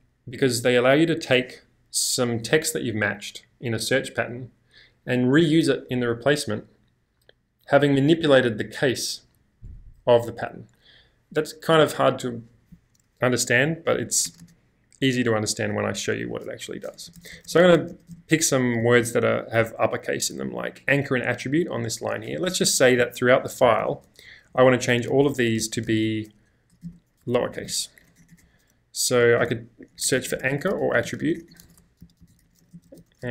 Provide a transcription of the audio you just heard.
because they allow you to take some text that you've matched in a search pattern and reuse it in the replacement, having manipulated the case of the pattern. That's kind of hard to understand, but it's easy to understand when I show you what it actually does. So I'm going to pick some words that have uppercase in them, like anchor and attribute on this line here. Let's just say that throughout the file, I want to change all of these to be lowercase. So I could search for anchor or attribute.